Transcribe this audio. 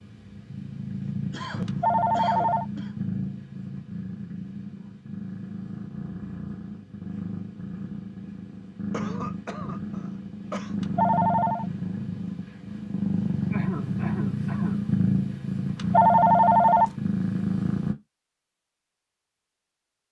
(no speech)